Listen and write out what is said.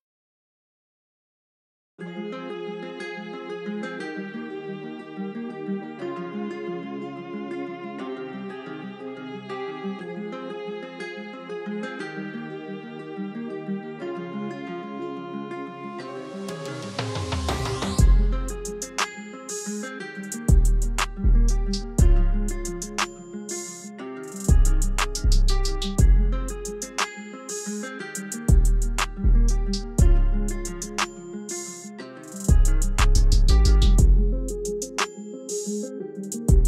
(no speech)